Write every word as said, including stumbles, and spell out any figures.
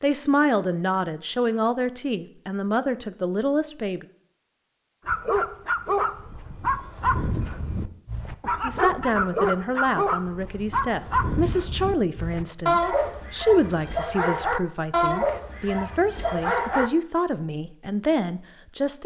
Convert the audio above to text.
They smiled and nodded, showing all their teeth, and the mother took the littlest baby. He sat down with it in her lap on the rickety step. Missus Charlie, for instance. She would like to see this proof, I think. Be in the first place because you thought of me, and then, just